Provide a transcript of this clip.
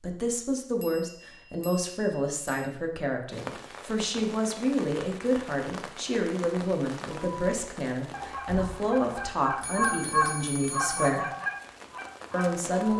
But this was the worst and most frivolous side of her character, for she was really a good-hearted, cheery little woman with a brisk manner and a flow of talk unequaled in Geneva Square. Byrne suddenly